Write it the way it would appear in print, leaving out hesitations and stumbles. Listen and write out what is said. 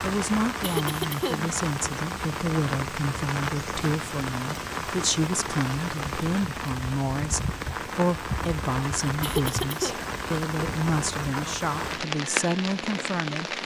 It was not long after this incident that the widow confided to a friend that she was coming to depend upon Morris for advice in the business, for that it must have been a shock to be suddenly confronted